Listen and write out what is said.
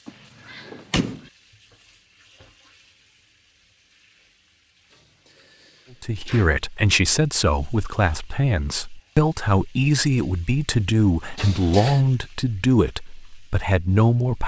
To hear it, and she said so with clasped hands. Felt how easy it would be to do, and longed to do it, but had no more